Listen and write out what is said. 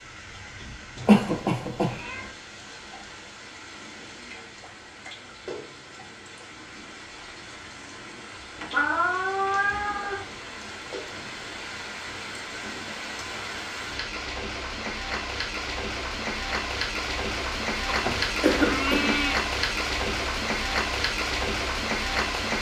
(no speech)